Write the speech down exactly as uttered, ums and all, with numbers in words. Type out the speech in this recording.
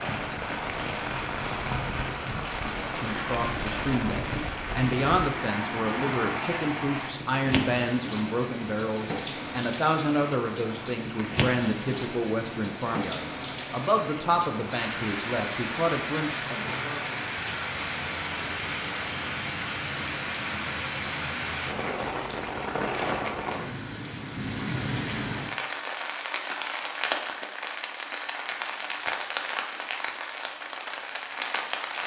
Across the streamway, and beyond the fence were a litter of chicken coops, iron bands from broken barrels, and a thousand other of those things which ran the typical western farmyard. Above the top of the bank to his left, he caught a glimpse of the